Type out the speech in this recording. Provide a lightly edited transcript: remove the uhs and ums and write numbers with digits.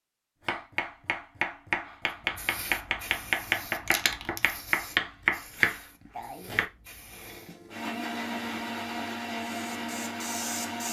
(no speech)